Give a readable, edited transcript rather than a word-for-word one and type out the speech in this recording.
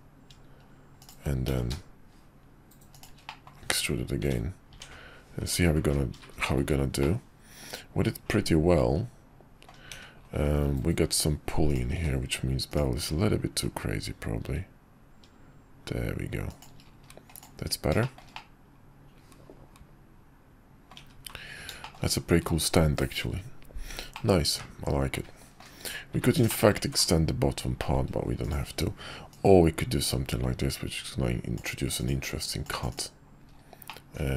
and then extrude it again. And see how we're gonna do. We did pretty well. We got some pulley in here, which means bevel is a little bit too crazy, probably. There we go. That's better. That's a pretty cool stand, actually. Nice, I like it. We could in fact extend the bottom part, but we don't have to. Or we could do something like this, which is going to introduce an interesting cut.